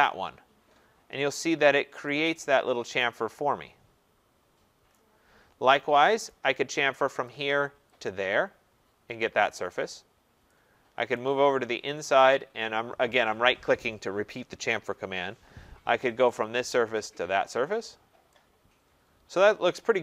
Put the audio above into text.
that one. And you'll see that it creates that little chamfer for me. Likewise, I could chamfer from here to there and get that surface. I could move over to the inside, and I'm right-clicking to repeat the chamfer command. I could go from this surface to that surface. So that looks pretty good.